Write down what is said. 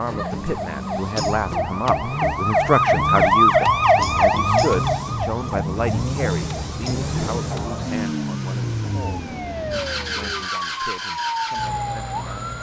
arm of the pitman who had last come up, with instructions how to use them. As he stood, shown by the light he carried, leaning his powerful loose hand upon one of his poles, glancing down the pit and sometimes glancing around